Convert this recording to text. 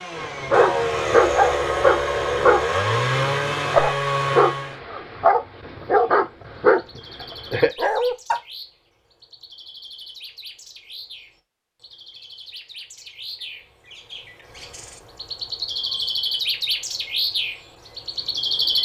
(no speech)